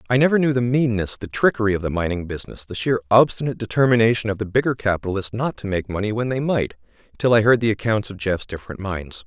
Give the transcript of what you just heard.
I never knew the meanness, the trickery of the mining business, the sheer obstinate determination of the bigger capitalists not to make money when they might, till I heard the accounts of Jeff's different mines.